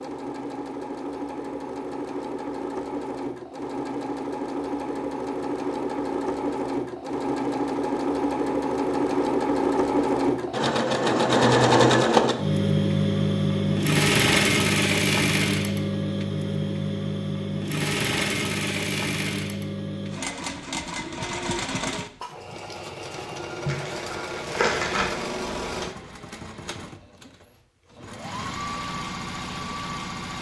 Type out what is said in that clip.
(no speech)